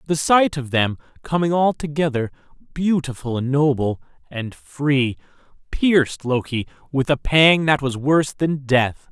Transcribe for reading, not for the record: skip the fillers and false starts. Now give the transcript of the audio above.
The sight of them coming all together, beautiful and noble and free, pierced Loki with a pang that was worse than death.